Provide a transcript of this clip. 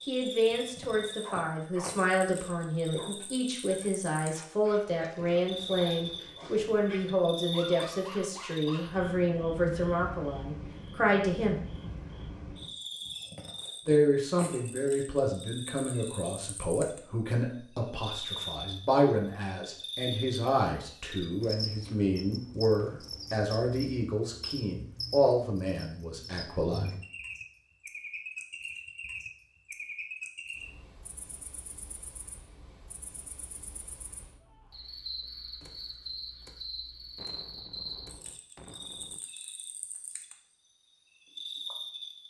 He advanced towards the 5, who smiled upon him, each with his eyes full of that grand flame which one beholds in the depths of history hovering over Thermopylae, cried to him, "There is something very pleasant in coming across a poet who can apostrophize Byron as, and his eyes, too, and his mien were, as are the eagle's keen. All the man was aquiline."